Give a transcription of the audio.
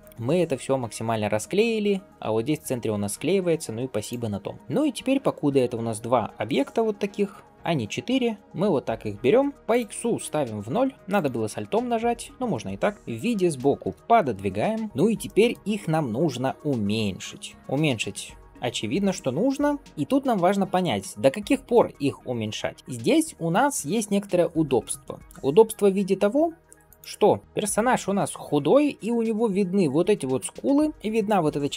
Мы это все максимально расклеили, а вот здесь в центре у нас склеивается, ну и спасибо на том. Ну и теперь, покуда это у нас 2 объекта вот таких, а не 4, мы вот так их берем, по X ставим в 0, надо было с альтом нажать, но можно и так, в виде сбоку пододвигаем, ну и теперь их нам нужно уменьшить. Очевидно, что нужно, и тут нам важно понять, до каких пор их уменьшать. Здесь у нас есть некоторое удобство. Удобство в виде того, что персонаж у нас худой, и у него видны вот эти вот скулы, и видна вот эта